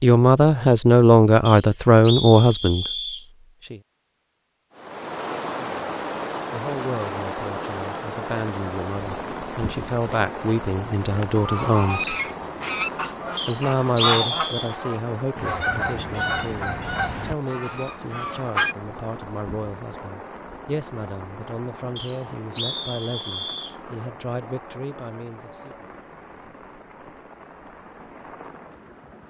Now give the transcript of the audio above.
Your mother has no longer either throne or husband. The whole world, my poor child, has abandoned your mother, and she fell back weeping into her daughter's arms. And now, my lord, that I see how hopeless the position of the king is, tell me with what you have charged on the part of my royal husband. Yes, madame, but on the frontier he was met by Leslie. He had tried victory by means of secret.